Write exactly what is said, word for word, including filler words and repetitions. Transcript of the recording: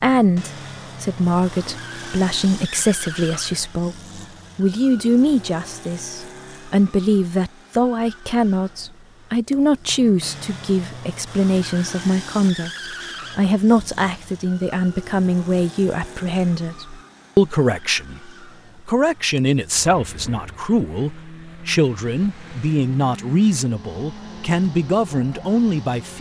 And, said Margaret, blushing excessively as she spoke, will you do me justice, and believe that though I cannot, I do not choose to give explanations of my conduct. I have not acted in the unbecoming way you apprehended. Correction. Correction in itself is not cruel. Children, being not reasonable, can be governed only by fear.